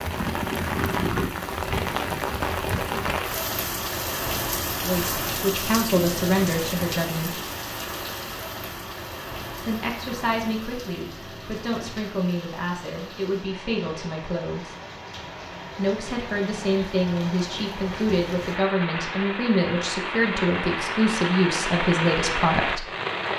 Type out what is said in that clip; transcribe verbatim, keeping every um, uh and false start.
which counseled a surrender to her judgment. Then exorcise me quickly, but don't sprinkle me with acid. It would be fatal to my clothes. Noakes had heard the same thing when his chief concluded with the government an agreement which secured to it the exclusive use of his latest product.